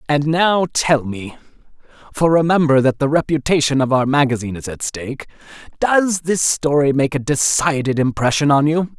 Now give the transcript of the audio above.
And now tell me, for remember that the reputation of our magazine is at stake, does this story make a decided impression on you?